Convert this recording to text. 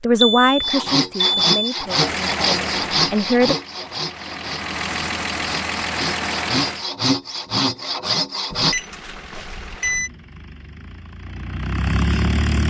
There was a wide cushioned seat with many pillows, and here the